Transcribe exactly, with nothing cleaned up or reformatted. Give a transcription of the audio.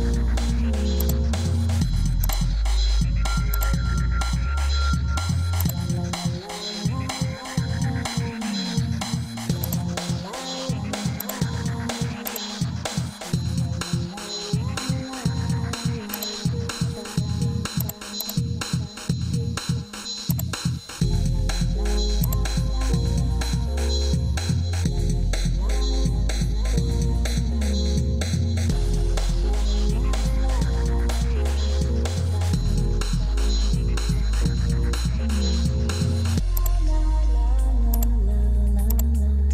(no speech)